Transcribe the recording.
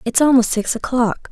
It's almost 6 o'clock.